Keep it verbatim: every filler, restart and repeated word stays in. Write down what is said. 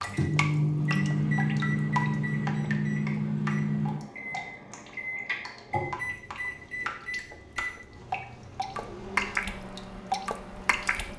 (no speech)